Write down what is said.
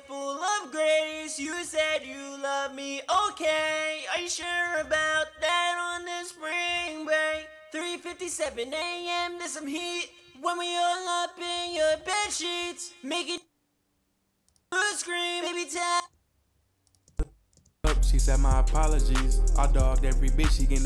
full of grace. You said you love me, okay. Are you sure about that on this spring break? 3:57 a.m. there's some heat when we all up in your bed sheets, making scream, baby tap. She said my apologies. I dogged every bitch she getting